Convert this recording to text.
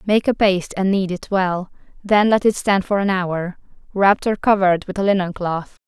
Make a paste and knead it well, then let it stand for an hour, wrapped or covered with a linen cloth.